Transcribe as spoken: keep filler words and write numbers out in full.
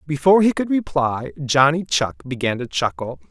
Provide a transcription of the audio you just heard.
Before he could reply, Johnny Chuck began to chuckle.